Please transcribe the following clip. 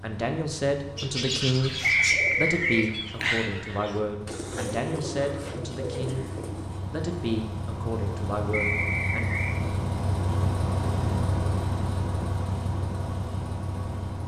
And Daniel said unto the king, Let it be according to thy word. And Daniel said unto the king, Let it be according to thy word.